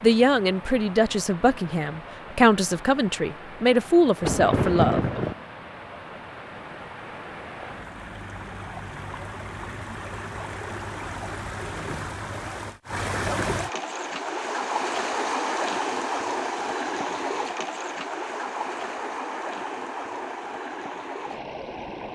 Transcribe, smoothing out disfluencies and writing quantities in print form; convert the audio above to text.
The young and pretty Duchess of Buckingham, Countess of Coventry, made a fool of herself for love.